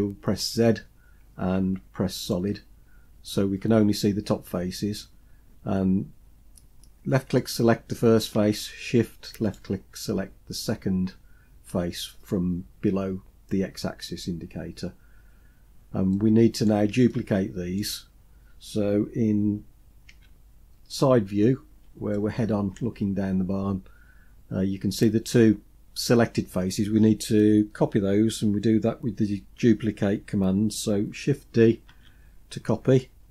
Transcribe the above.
press Z and press solid, so we can only see the top faces. And left click select the first face, shift left click select the second face from below the x-axis indicator. We need to now duplicate these. So in side view, where we're head on looking down the barn, you can see the two selected faces. We need to copy those, and we do that with the duplicate command. So Shift D to copy,